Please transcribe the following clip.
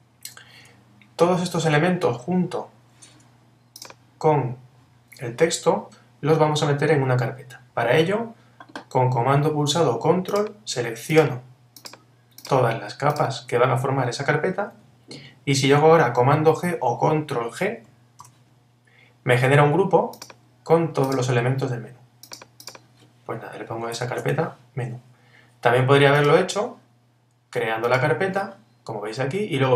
Todos estos elementos junto con el texto los vamos a meter en una carpeta. Para ello, con comando pulsado control, selecciono todas las capas que van a formar esa carpeta, y si yo hago ahora comando G o control G, me genera un grupo con todos los elementos del menú. Pues nada, le pongo a esa carpeta menú. También podría haberlo hecho creando la carpeta, como veis aquí, y luego